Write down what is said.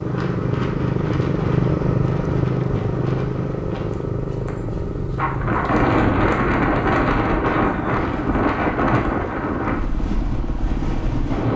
(no speech)